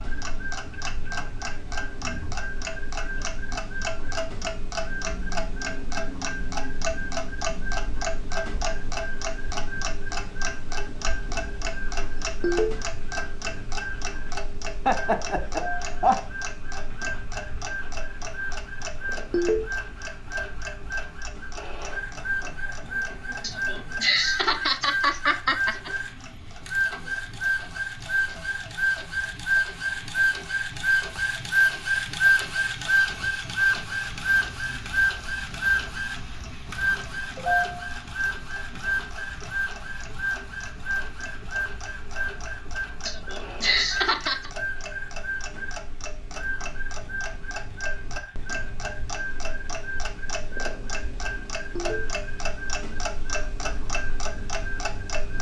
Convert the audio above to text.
(no speech)